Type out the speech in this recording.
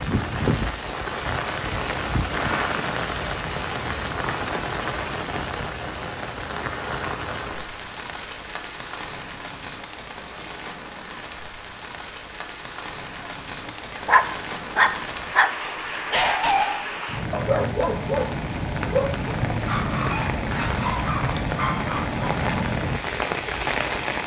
(no speech)